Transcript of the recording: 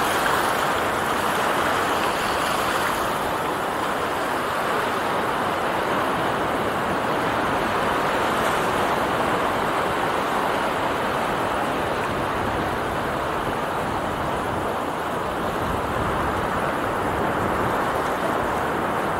(no speech)